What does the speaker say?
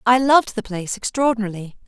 I loved the place extraordinarily.